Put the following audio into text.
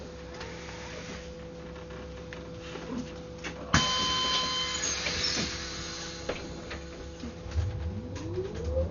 (no speech)